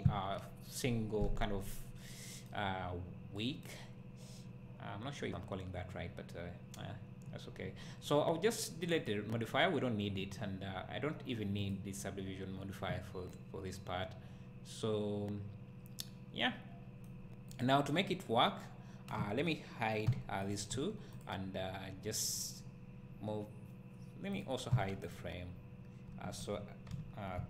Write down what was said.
single kind of week. I'm not sure if I'm calling that right, but that's okay. So I'll just delete the modifier. We don't need it, and I don't even need the subdivision modifier for this part. So yeah, and now to make it work, let me hide these two and just move. Let me also hide the frame. So